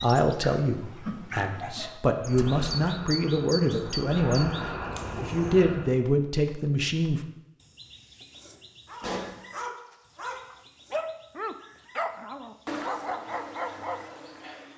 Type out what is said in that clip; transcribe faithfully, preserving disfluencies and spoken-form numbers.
I'll tell you, Agnes, but you must not breathe a word of it to anyone. If you did, they would take the machine.